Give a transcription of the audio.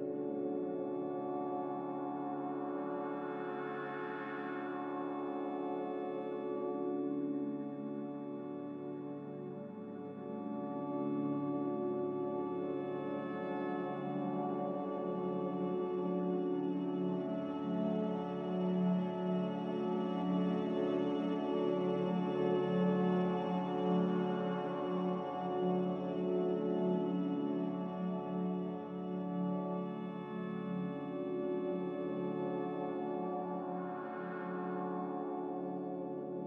(no speech)